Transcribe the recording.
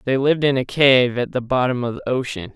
They lived in a cave at the bottom of the ocean.